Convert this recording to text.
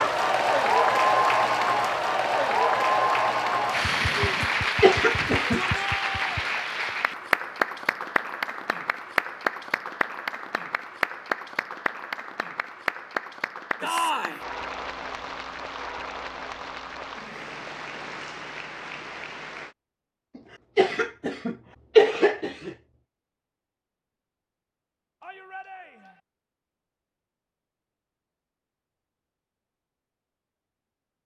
(no speech)